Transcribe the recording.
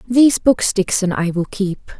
These book sticks and I will keep.